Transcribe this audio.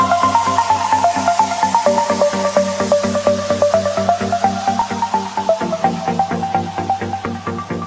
(no speech)